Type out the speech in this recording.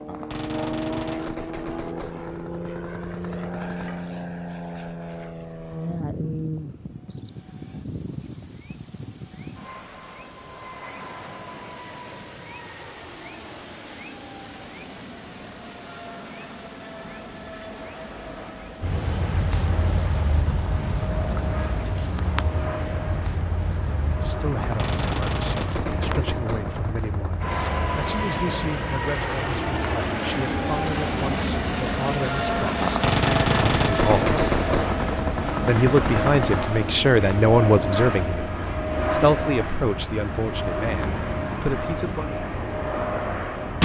Still ahead of us, however, Sophie, stretching away for many miles. As soon as Lucy had read all his brief letter, she had followed at once her father and Miss Pross. He paused. Then he looked behind him to make sure that no one was observing him, stealthily approached the unfortunate man, put a piece of money